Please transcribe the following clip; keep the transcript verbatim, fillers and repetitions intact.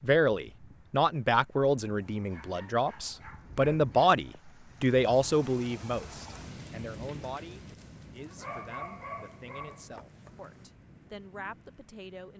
Verily, not in backworlds and redeeming blood drops, but in the body do they also believe most, and their own body is for them the thing in itself. Then wrap the potato in